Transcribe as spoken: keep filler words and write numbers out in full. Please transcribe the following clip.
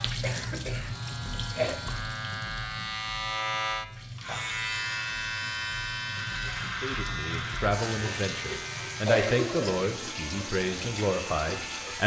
Aided me in travel and adventure, and I thank the Lord, be he praised and glorified, and